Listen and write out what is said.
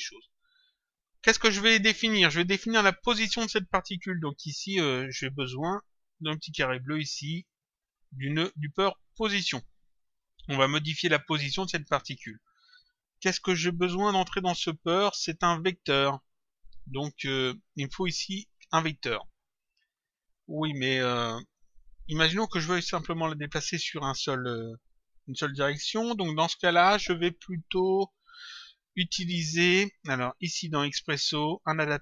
choses. Qu'est-ce que je vais définir? Je vais définir la position de cette particule. Donc ici, j'ai besoin d'un petit carré bleu ici, du peur position. On va modifier la position de cette particule. Qu'est-ce que j'ai besoin d'entrer dans ce peur? C'est un vecteur. Donc il me faut ici un vecteur. Oui, mais imaginons que je veuille simplement la déplacer sur une seule direction. Donc dans ce cas-là, je vais plutôt utiliser, alors ici dans Expresso, un adaptateur